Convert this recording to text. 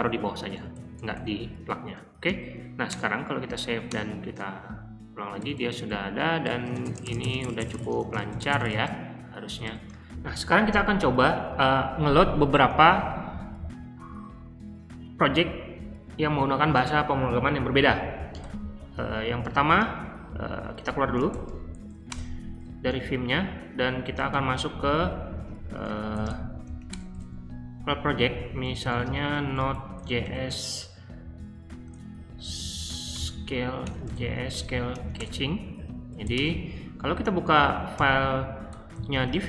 taruh di bawah saja, nggak di plugnya. Oke, nah sekarang kalau kita save dan kita ulang lagi, dia sudah ada dan ini udah cukup lancar ya harusnya. Nah sekarang kita akan coba ngeload beberapa project yang menggunakan bahasa pemrograman yang berbeda. Yang pertama kita keluar dulu dari Vim-nya dan kita akan masuk ke file project, misalnya Node.js scale caching. Jadi kalau kita buka filenya di